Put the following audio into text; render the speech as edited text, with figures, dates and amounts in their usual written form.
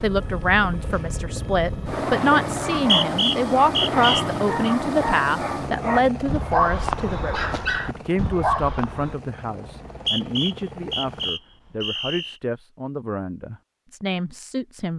They looked around for Mr. Split, but not seeing him, they walked across the opening to the path that led through the forest to the river. It came to a stop in front of the house, and immediately after, there were hurried steps on the veranda. Its name suits him